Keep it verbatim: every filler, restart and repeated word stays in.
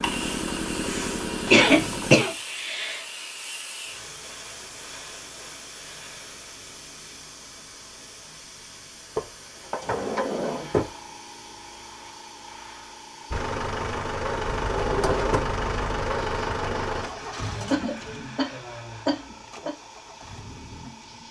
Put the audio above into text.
(no speech)